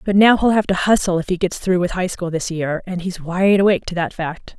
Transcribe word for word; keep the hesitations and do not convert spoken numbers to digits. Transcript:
But now he'll have to hustle if he gets through with high school this year, and he's wide awake to that fact.